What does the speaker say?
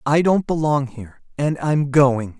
I don't belong here, and I'm going.